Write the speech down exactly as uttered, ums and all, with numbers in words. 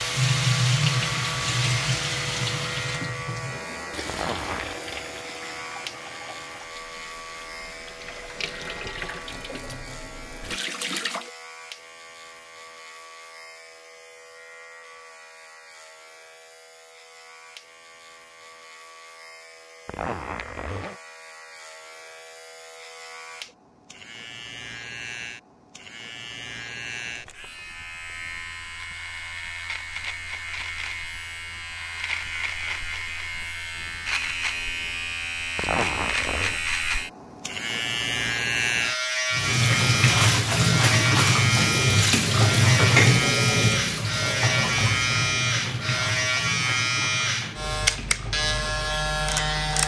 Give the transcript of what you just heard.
(no speech)